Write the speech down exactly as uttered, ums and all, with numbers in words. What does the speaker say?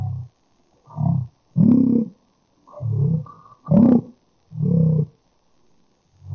(no speech)